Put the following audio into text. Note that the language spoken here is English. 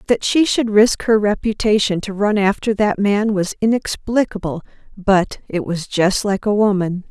That she should risk her reputation to run after that man was inexplicable, but it was just like a woman.